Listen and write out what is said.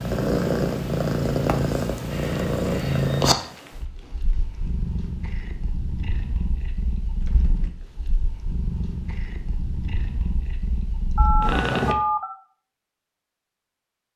(no speech)